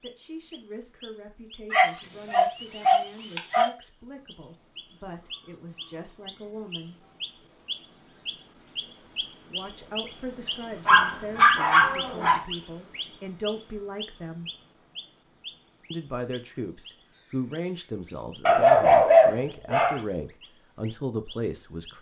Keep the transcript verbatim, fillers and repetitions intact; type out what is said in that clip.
That she should risk her reputation to run after that man was inexplicable, but it was just like a woman. Watch out for the scribes and the Pharisees, he told the people, and don't be like them. By their troops, who ranged themselves above rank after rank, until the place was